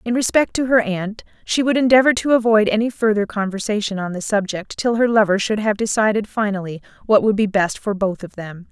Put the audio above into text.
In respect to her aunt, she would endeavor to avoid any further conversation on the subject till her lover should have decided finally what would be best for both of them.